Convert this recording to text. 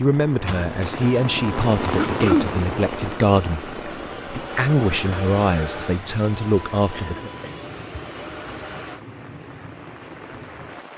He remembered her as he and she parted at the gate of the neglected garden, the anguish in her eyes as they turned to look after them.